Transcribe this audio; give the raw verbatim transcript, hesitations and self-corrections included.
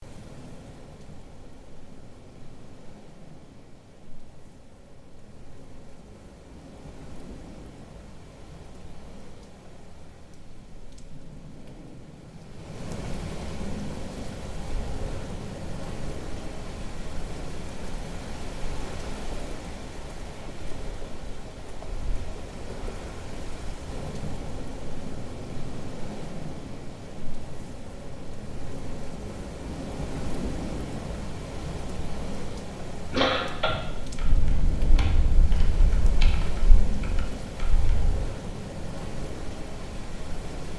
(no speech)